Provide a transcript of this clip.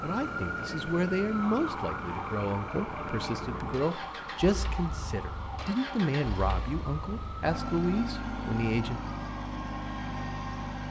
"But I think this is where they are most likely to grow, Uncle," persisted the girl. "Just consider. Didn't the man rob you, Uncle?" asked Louise, when the agent